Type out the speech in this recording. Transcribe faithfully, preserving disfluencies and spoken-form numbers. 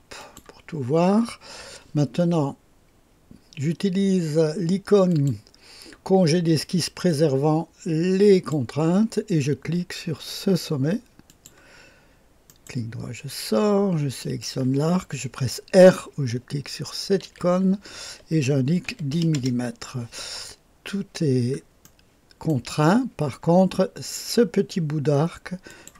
pour tout voir. Maintenant, j'utilise l'icône congé d'esquisse préservant les contraintes et je clique sur ce sommet. Clic droit, je sors, je sélectionne l'arc, je presse R ou je clique sur cette icône et j'indique dix millimètres. Tout est contraint. Par contre, ce petit bout d'arc,